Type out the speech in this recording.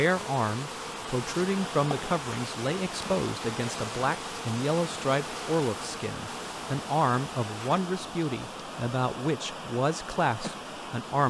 bare arm, protruding from the coverings, lay exposed against a black and yellow-striped orloff skin, an arm of wondrous beauty, about which was clasped an arm